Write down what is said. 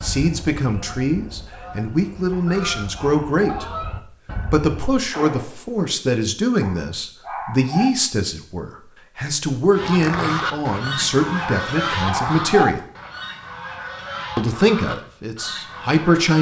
Seeds become trees, and weak little nations grow great. But the push or the force that is doing this, the yeast as it were, has to work in and on certain definite kinds of material. To think of, it's hyper-Chinese.